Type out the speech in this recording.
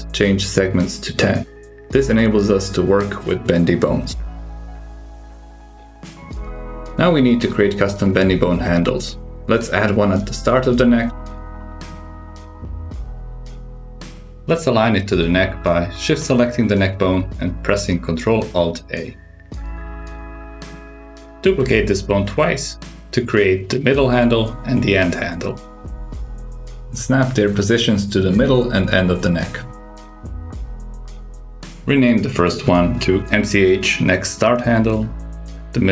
change segments to 10. This enables us to work with bendy bones. Now we need to create custom bendy bone handles. Let's add one at the start of the neck. Let's align it to the neck by shift selecting the neck bone and pressing Ctrl-Alt-A. Duplicate this bone twice to create the middle handle and the end handle. Snap their positions to the middle and end of the neck. Rename the first one to MCH Neck Start Handle,